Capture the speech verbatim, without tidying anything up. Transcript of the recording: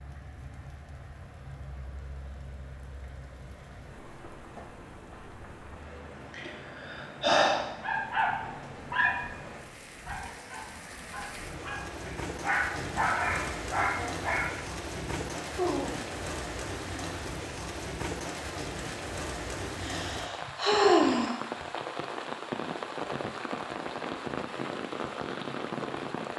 (no speech)